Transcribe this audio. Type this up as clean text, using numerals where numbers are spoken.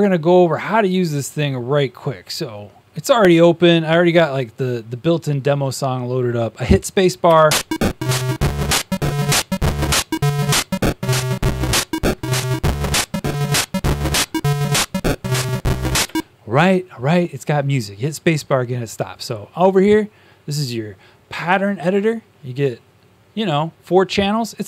We're going to go over how to use this thing right quick. So it's already open. I already got like the built-in demo song loaded up. I hit spacebar. Right, it's got music. Hit spacebar again, it stops. So over here, this is your pattern editor. You get, you know, 4 channels.